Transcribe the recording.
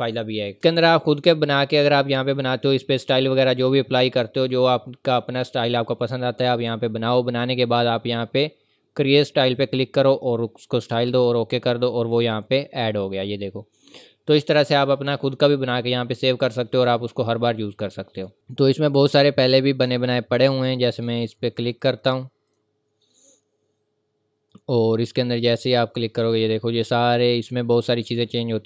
फ़ायदा भी है। इसके अंदर आप खुद के बना के अगर आप यहाँ पे बनाते हो, इस पर स्टाइल वगैरह जो भी अप्लाई करते हो, जो आपका अपना स्टाइल आपको पसंद आता है आप यहाँ पे बनाओ। बनाने के बाद आप यहाँ पे क्रिएट स्टाइल पे क्लिक करो और उसको स्टाइल दो और ओके कर दो और वो यहाँ पे ऐड हो गया, ये देखो। तो इस तरह से आप अपना खुद का भी बना के यहाँ पे सेव कर सकते हो और आप उसको हर बार यूज़ कर सकते हो। तो इसमें बहुत सारे पहले भी बने बनाए पड़े हुए हैं। जैसे मैं इस पर क्लिक करता हूँ और इसके अंदर जैसे ही आप क्लिक करोगे, ये देखो ये सारे इसमें बहुत सारी चीज़ें चेंज होती